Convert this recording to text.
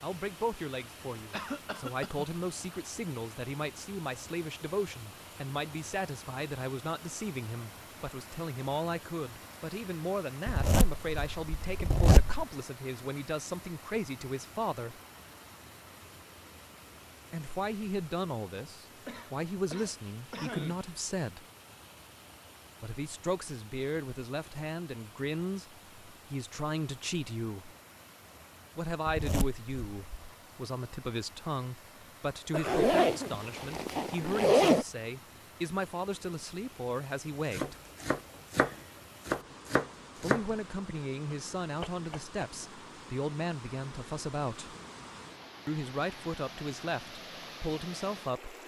I'll break both your legs for you. So I told him those secret signals that he might see my slavish devotion, and might be satisfied that I was not deceiving him, but was telling him all I could. But even more than that, I'm afraid I shall be taken for an accomplice of his when he does something crazy to his father. And why he had done all this, why he was listening, he could not have said. But if he strokes his beard with his left hand and grins, he is trying to cheat you. What have I to do with you? Was on the tip of his tongue, but to his profound astonishment, he heard himself say, "Is my father still asleep, or has he waked?" Only when accompanying his son out onto the steps, the old man began to fuss about. Drew his right foot up to his left, pulled himself up,